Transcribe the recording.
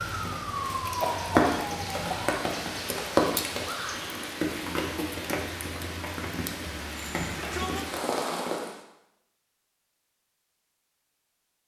(no speech)